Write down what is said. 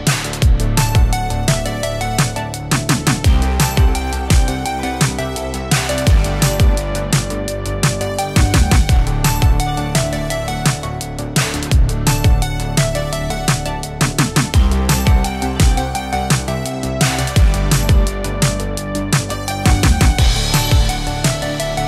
(no speech)